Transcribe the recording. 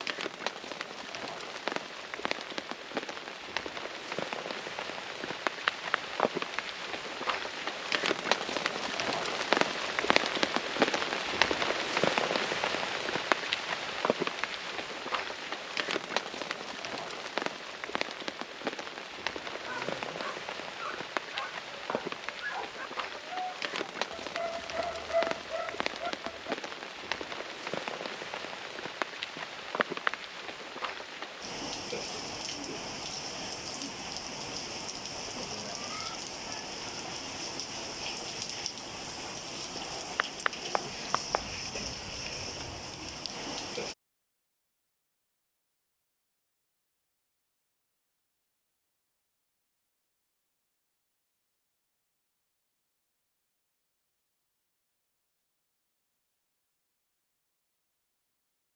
(no speech)